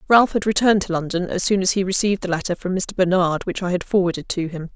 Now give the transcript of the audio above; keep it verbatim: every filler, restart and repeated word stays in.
Ralph had returned to London as soon as he received the letter from Mister Bernard which I had forwarded to him.